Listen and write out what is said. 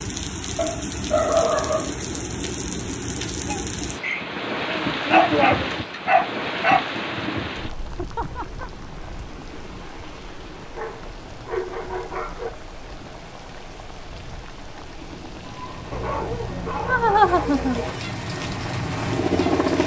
(no speech)